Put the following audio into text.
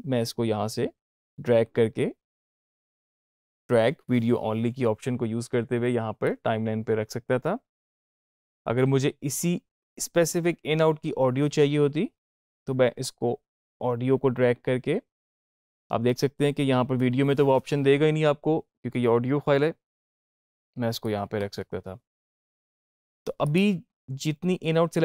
मैं इसको यहाँ से ड्रैग करके ड्रैग वीडियो ओनली की ऑप्शन को यूज़ करते हुए यहाँ पर टाइमलाइन पे रख सकता था। अगर मुझे इसी स्पेसिफिक इन आउट की ऑडियो चाहिए होती तो मैं इसको ऑडियो को ड्रैग करके, आप देख सकते हैं कि यहाँ पर वीडियो में तो वो ऑप्शन देगा ही नहीं आपको क्योंकि ये ऑडियो फाइल है, मैं इसको यहाँ पे रख सकता था। तो अभी जितनी इन आउट